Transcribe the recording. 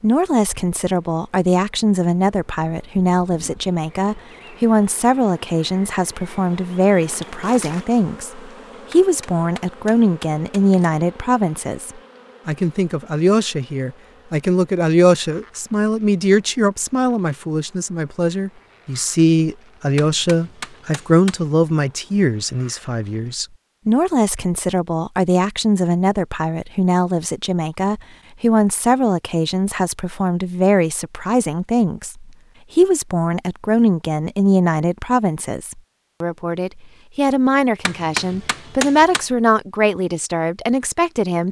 Nor less considerable are the actions of another pirate who now lives at Jamaica, who on several occasions has performed very surprising things. He was born at Groningen in the United Provinces. I can think of Alyosha here. I can look at Alyosha. Smile at me, dear. Cheer up. Smile at my foolishness and my pleasure. You see, Alyosha, I've grown to love my tears in these 5 years. Nor less considerable are the actions of another pirate who now lives at Jamaica, who on several occasions has performed very surprising things. He was born at Groningen in the United Provinces. Reported he had a minor concussion, but the medics were not greatly disturbed and expected him